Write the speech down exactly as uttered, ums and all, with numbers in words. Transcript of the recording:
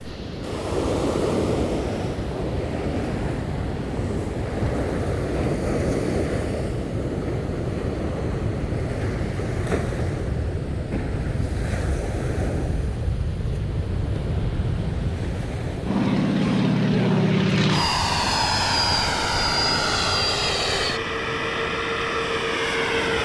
(no speech)